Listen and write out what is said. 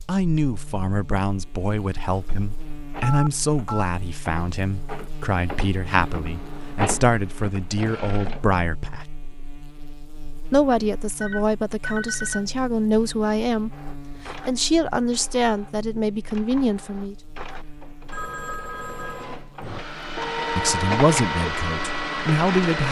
I knew Farmer Brown's boy would help him, and I'm so glad he found him," cried Peter happily, and started for the dear old briar patch. "Nobody at the Savoy but the Countess de Santiago knows who I am, and she'll understand that it may be convenient for me." Accident wasn't Redcoat, and how did it happen?